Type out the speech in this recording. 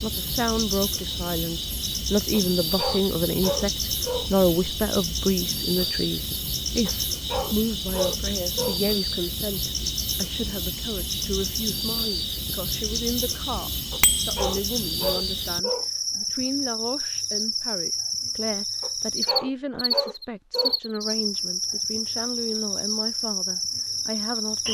Not a sound broke the silence, not even the buzzing of an insect, nor a whisper of breeze in the trees. If, moved by our prayers, he gave his consent, I should have the courage to refuse mine, because she was in the car, the only woman, you understand, between La Roche and Paris. Claire, that if even I suspect such an arrangement between Chanlouineau and my father, I have not been